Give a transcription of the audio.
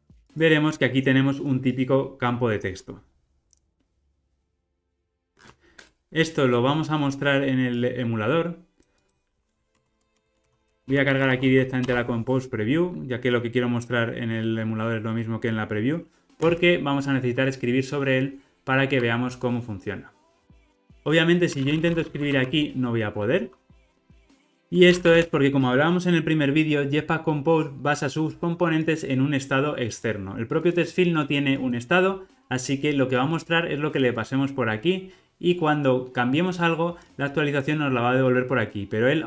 veremos que aquí tenemos un típico campo de texto. Esto lo vamos a mostrar en el emulador. Voy a cargar aquí directamente la Compose Preview, ya que lo que quiero mostrar en el emulador es lo mismo que en la preview, porque vamos a necesitar escribir sobre él para que veamos cómo funciona. Obviamente, si yo intento escribir aquí, no voy a poder. Y esto es porque, como hablábamos en el primer vídeo, Jetpack Compose basa sus componentes en un estado externo. El propio TextField no tiene un estado, así que lo que va a mostrar es lo que le pasemos por aquí. Y cuando cambiemos algo, la actualización nos la va a devolver por aquí. Pero él